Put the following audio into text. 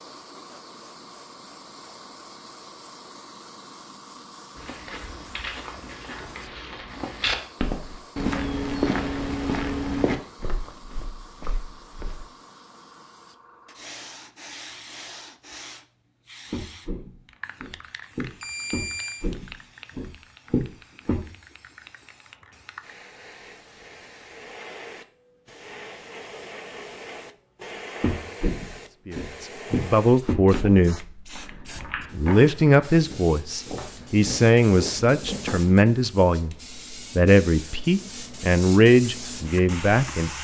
Bubbled forth anew. Lifting up his voice, he sang with such tremendous volume that every peak and ridge gave back an